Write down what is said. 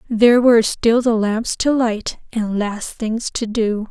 There were still the lamps to light and last things to do.